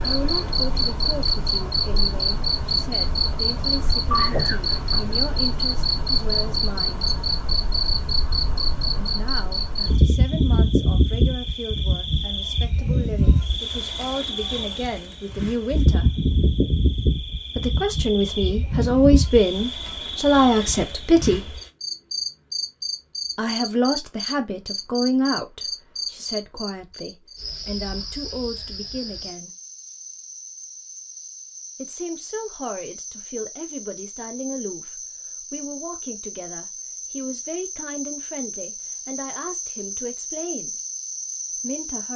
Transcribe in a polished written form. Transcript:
"I will not go to the court with you, anyway," she said, daintily sipping her tea, "in your interest as well as mine." And now, after 7 months of regular field work and respectable living, it was all to begin again with the new winter! But the question with me has always been, shall I accept pity? "I have lost the habit of going out," she said quietly, "and I'm too old to begin again." It seemed so horrid to feel everybody standing aloof. We were walking together. He was very kind and friendly, and I asked him to explain. Minta